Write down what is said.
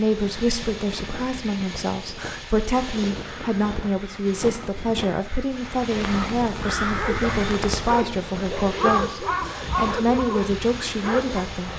Neighbors whispered their surprise among themselves, for Tephany had not been able to resist the pleasure of putting a feather in her hair for some of the people who despised her for her poor clothes, and many were the jokes she made about them.